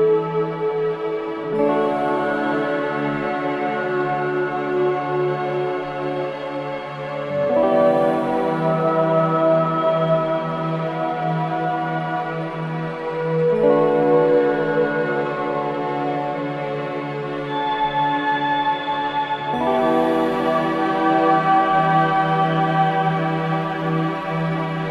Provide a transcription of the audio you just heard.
(no speech)